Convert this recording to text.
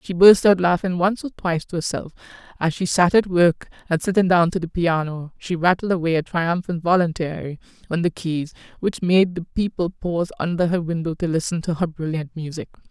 She burst out laughing once or twice to herself. As she sat at work and sitting down to the piano, she rattled away a triumphant voluntary on the keys, which made the people pause under her window to listen to her brilliant music.